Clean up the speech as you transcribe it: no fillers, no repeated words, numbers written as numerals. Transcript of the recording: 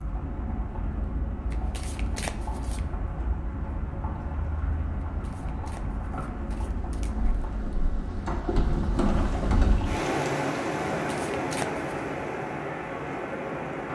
(no speech)